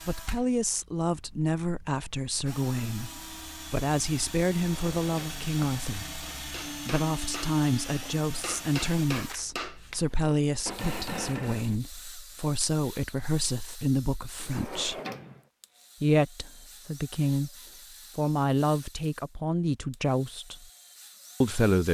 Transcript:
But Pelias loved never after Sir Gawain, but as he spared him for the love of King Arthur. But oft times at jousts and tournaments Sir Pelias whipped Sir Gawain, for so it rehearseth in the book of French. Yet, said the king, for my love take upon thee to joust. Old fellow,